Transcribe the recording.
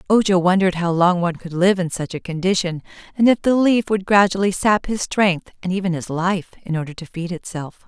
Ojo wondered how long one could live in such a condition, and if the leaf would gradually sap his strength and even his life in order to feed itself.